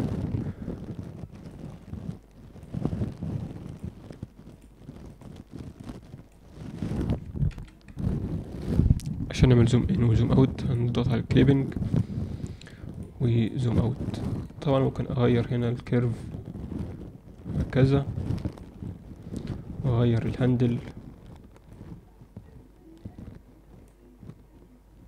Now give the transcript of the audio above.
عشان نعمل زوم ان وزوم اوت هنضغط على الكليبنج وزوم اوت. طبعا ممكن اغير هنا الكيرف هكذا واغير الهاندل